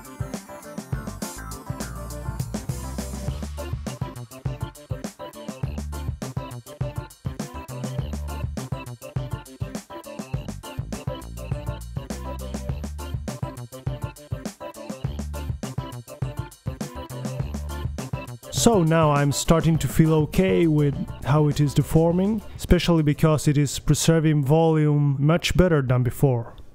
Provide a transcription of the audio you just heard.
So now I'm starting to feel okay with how it is deforming, especially because it is preserving volume much better than before.